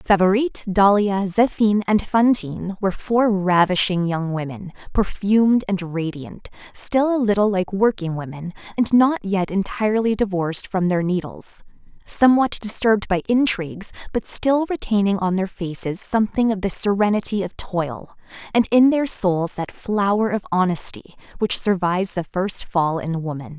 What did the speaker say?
Favourite, Dahlia, Zéphine, and Fantine were 4 ravishing young women, perfumed and radiant, still a little like working women, and not yet entirely divorced from their needles. Somewhat disturbed by intrigues, but still retaining on their faces something of the serenity of toil, and in their souls that flower of honesty which survives the first fall in woman.